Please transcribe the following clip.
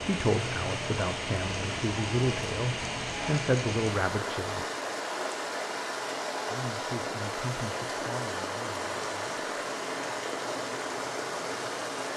He told Alice about Sam and Susie's little tale, and said the little rabbit said,